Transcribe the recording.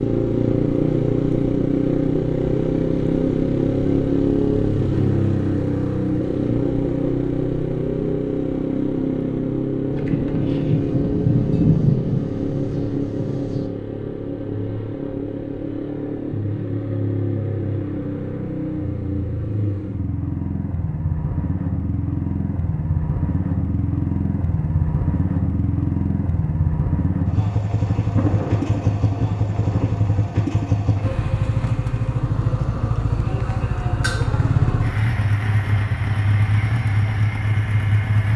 (no speech)